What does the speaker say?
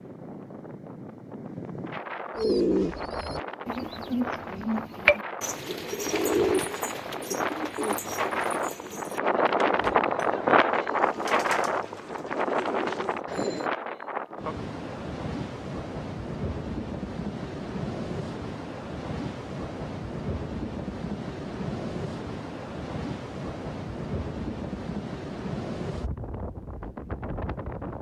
(no speech)